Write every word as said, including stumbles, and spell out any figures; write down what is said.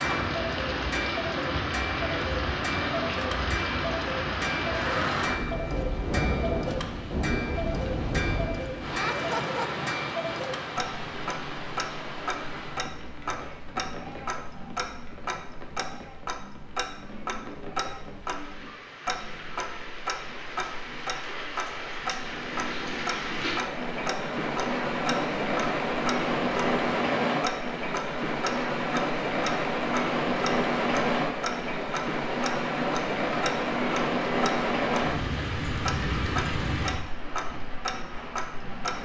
(no speech)